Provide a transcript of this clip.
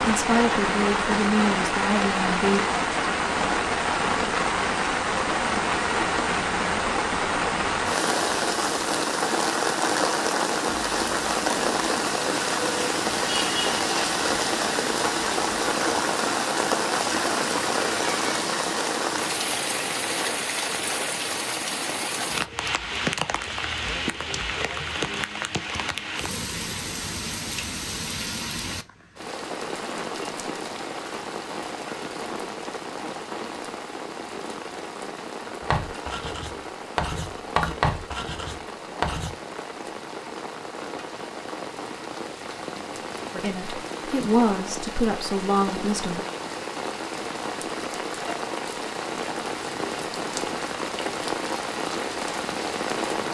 Inspired for great for the meanings diving and deep. It was to put up so long with wisdom.